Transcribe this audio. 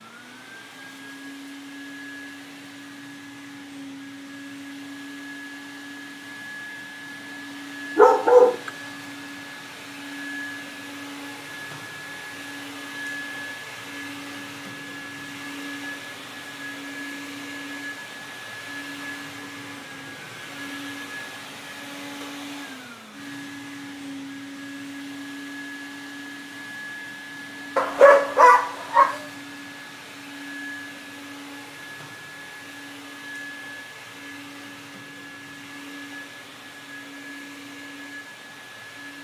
(no speech)